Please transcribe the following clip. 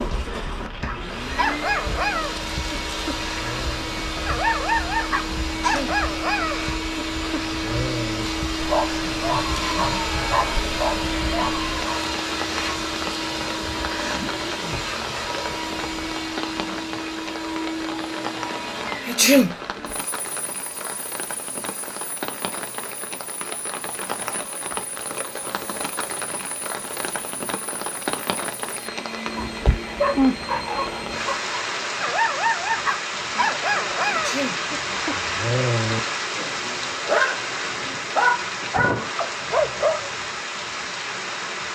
Jim!